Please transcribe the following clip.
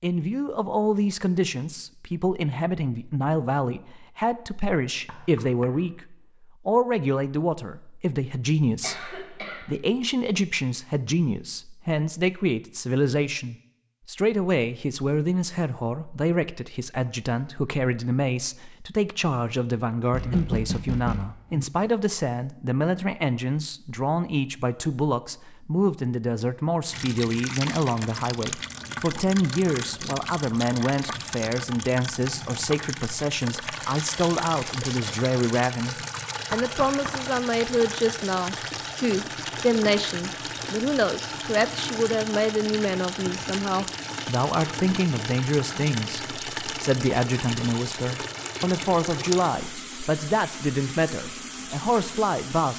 In view of all these conditions, people inhabiting the Nile Valley had to perish if they were weak, or regulate the water if they had genius. The ancient Egyptians had genius, hence they created civilization. Straightway his worthiness Herhor directed his adjutant, who carried the mace, to take charge of the vanguard in place of Eunana. In spite of the sand, the military engines, drawn each by 2 bullocks, moved in the desert more speedily than along the highway. For 10 years, while other men went to fairs and dances or sacred processions, I stole out into this dreary ravine. And the promises I made her just now, too, damnation. But who knows, perhaps she would have made a new man of me somehow. Thou art thinking of dangerous things, said the adjutant in a whisper. On the 4th of July, but that didn't matter. A horsefly buzzed